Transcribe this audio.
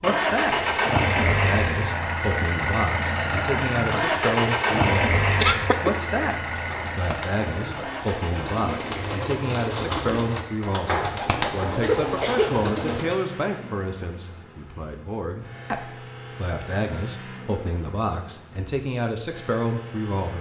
What's that? That is, opening the box and taking out a $6 free wallet. What's that? That is, opening the box and taking out a $6 revolver. What takes a professional at the Taylor's Bank, for instance? Replied Borg. Laughed Agnes, opening the box and taking out a $6 revolver.